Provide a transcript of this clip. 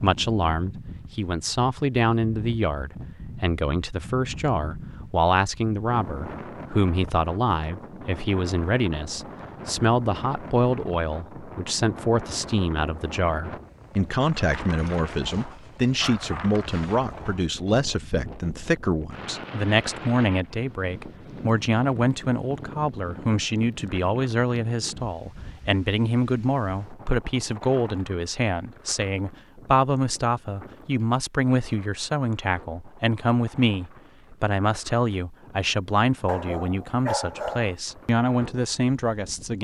Much alarmed, he went softly down into the yard, and going to the first jar, while asking the robber, whom he thought alive, if he was in readiness, smelled the hot boiled oil, which sent forth steam out of the jar. In contact metamorphism, thin sheets of molten rock produce less effect than thicker ones. The next morning at daybreak, Morgiana went to an old cobbler whom she knew to be always early at his stall, and bidding him good morrow, put a piece of gold into his hand, saying, "Baba Mustapha, you must bring with you your sewing tackle, and come with me. But I must tell you, I shall blindfold you when you come to such a place." Morgiana went to the same druggists again.